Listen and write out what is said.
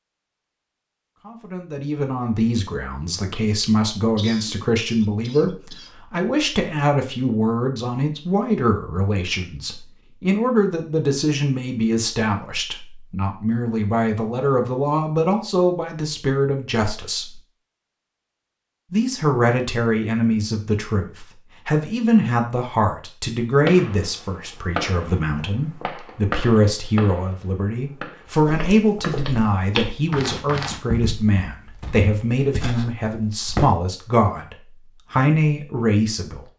Confident that even on these grounds the case must go against a Christian believer, I wish to add a few words on its wider relations, in order that the decision may be established, not merely by the letter of the law, but also by the spirit of justice. These hereditary enemies of the truth have even had the heart to degrade this first preacher of the mountain, the purest hero of liberty, for unable to deny that he was earth's greatest man. They have made of him heaven's smallest god. Haene reisebil.